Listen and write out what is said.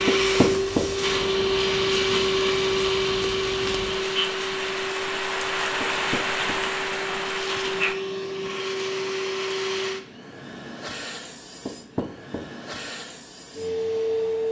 (no speech)